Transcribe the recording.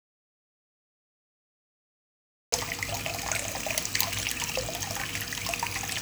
(no speech)